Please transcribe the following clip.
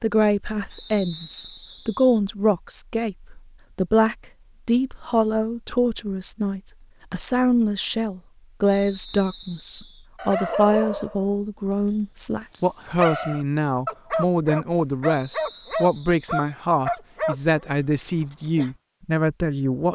The grey path ends, the gaunt rocks gape, the black, deep hollow, tortuous night, a soundless shell, glares darkness, are the fires of old grown slack. What hurts me now, more than all the rest, what breaks my heart, is that I deceived you. Never tell you what